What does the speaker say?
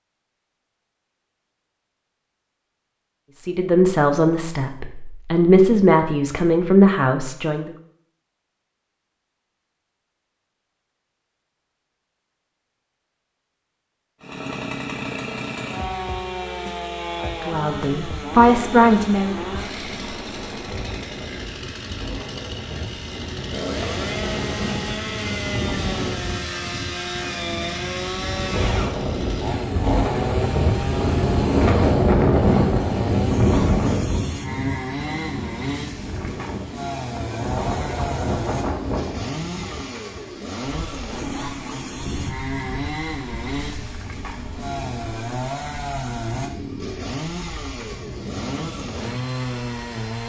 They seated themselves on the step, and Mrs. Matthews, coming from the house, joined the loudly. Fire sprang to know.